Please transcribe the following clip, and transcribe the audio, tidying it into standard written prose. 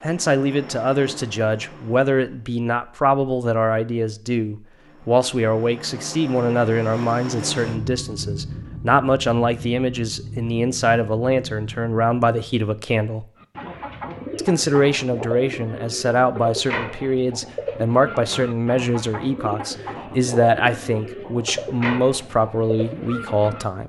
Hence I leave it to others to judge, whether it be not probable that our ideas do, whilst we are awake, succeed one another in our minds at certain distances, not much unlike the images in the inside of a lantern turned round by the heat of a candle. This consideration of duration, as set out by certain periods and marked by certain measures or epochs, is that, I think, which most properly we call time.